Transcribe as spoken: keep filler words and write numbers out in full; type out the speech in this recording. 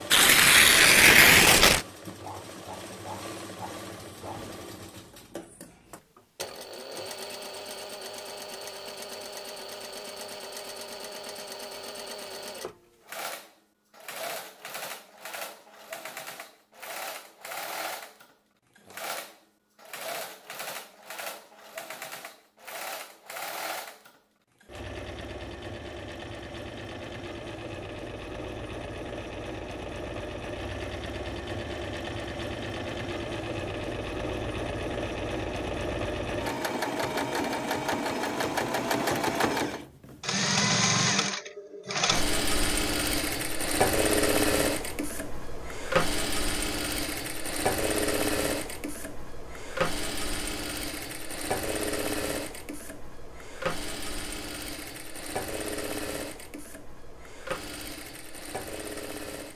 (no speech)